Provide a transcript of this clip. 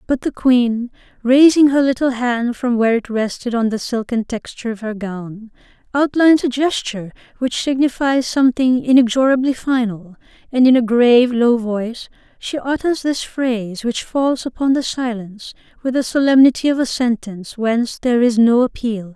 But the queen, raising her little hand from where it rested on the silken texture of her gown, outlines a gesture which signifies something inexorably final, and in a grave, low voice, she utters this phrase which falls upon the silence with the solemnity of a sentence whence there is no appeal,